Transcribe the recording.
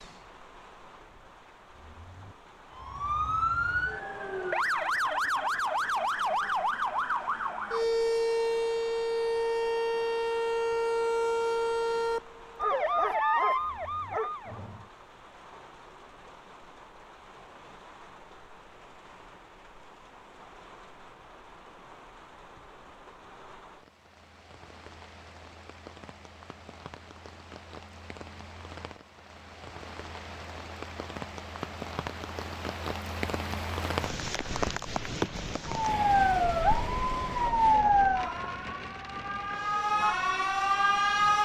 (no speech)